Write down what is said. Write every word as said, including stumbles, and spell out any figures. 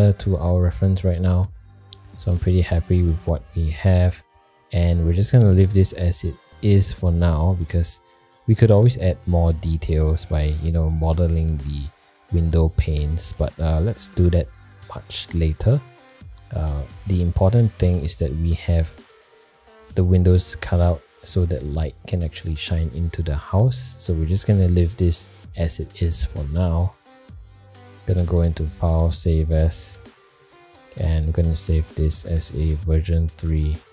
to our reference right now. So I'm pretty happy with what we have, and we're just going to leave this as it is for now, because we could always add more details by, you know, modeling the window panes, but uh, let's do that much later. Uh, the important thing is that we have the windows cut out so that light can actually shine into the house. So we're just gonna leave this as it is for now. Gonna go into File, Save As, and we're gonna save this as a version three